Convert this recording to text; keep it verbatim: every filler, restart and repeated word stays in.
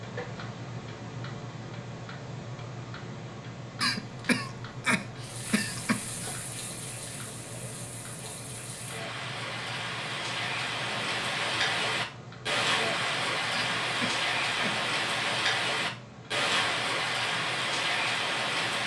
(no speech)